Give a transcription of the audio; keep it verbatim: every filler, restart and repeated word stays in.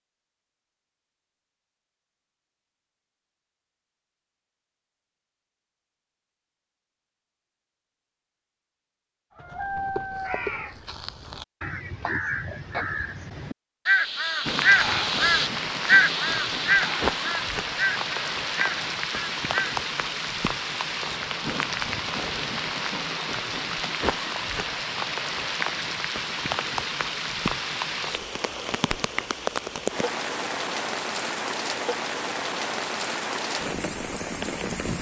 (no speech)